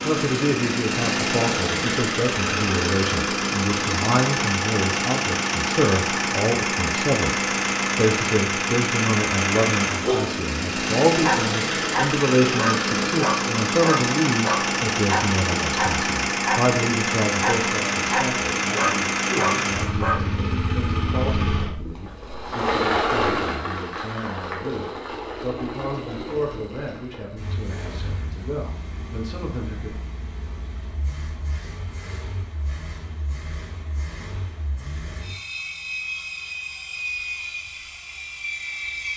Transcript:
Relativity is not a fault of people's judgment of the relation, in which the mind and the world objects concern all between several. Basically, desdemona and loving Antasia must solve the illness, and the relation must subsist when Othello believes that Desdemona loves Cassio. If I believe the child is dead following the scaffold, I believe it's true, and I believe it's true. If it's false, I don't believe it. If it is true, then we examine and believe it. So if we pose an historical event which happened 2.5 centuries ago, then some of them have been